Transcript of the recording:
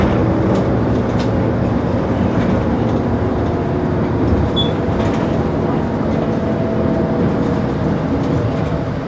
(no speech)